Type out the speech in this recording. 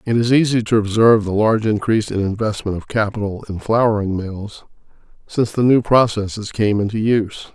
It is easy to observe the large increase in investment of capital in flowering mills since the new processes came into use.